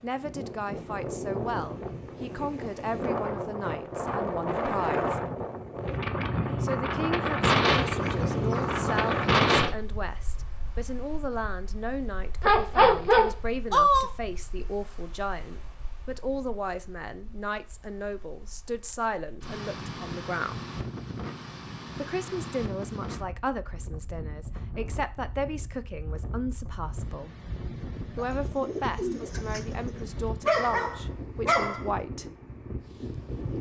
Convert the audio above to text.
Never did Guy fight so well. He conquered every one of the knights and won the prize. So the king had sent messengers north, south, east, and west, but in all the land no knight could be found who was brave enough to face the awful giant. But all the wise men, knights and nobles, stood silent and looked upon the ground. The Christmas dinner was much like other Christmas dinners, except that Debbie's cooking was unsurpassable. Whoever fought best was to marry the Emperor's daughter Blanche, which means white.